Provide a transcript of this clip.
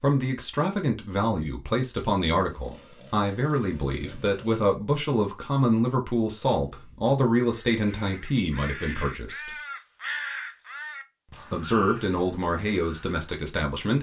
From the extravagant value placed upon the article, I verily believe that with a bushel of common Liverpool salt all the real estate in Typee might have been purchased. Observed in old Marheyo's domestic establishment